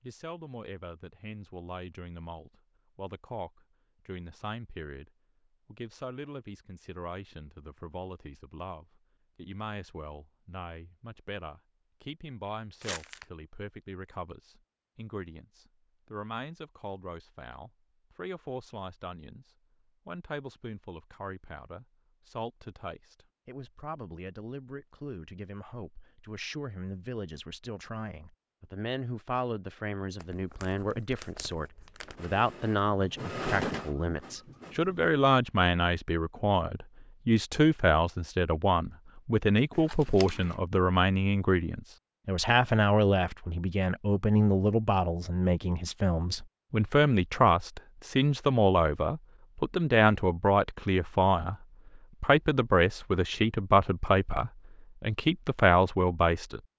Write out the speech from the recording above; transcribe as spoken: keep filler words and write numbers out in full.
It is seldom or ever that hens will lay during the moult, while the cock, during the same period, will give so little of his consideration to the frivolities of love, that you may as well, nay, much better, keep him by himself till he perfectly recovers. INGREDIENTS. The remains of cold roast fowl, three or four sliced onions, one tablespoonful of curry powder, salt to taste. It was probably a deliberate clue to give him hope, to assure him the villages were still trying. But the men who followed the framers of the new plan were a different sort, without the knowledge of practical limits. Should a very large mayonnaise be required, use two fowls instead of one, with an equal proportion of the remaining ingredients. There was half an hour left when he began opening the little bottles and making his films. When firmly trussed, singe them all over, put them down to a bright clear fire, paper the breasts with a sheet of buttered paper, and keep the fowls well basted.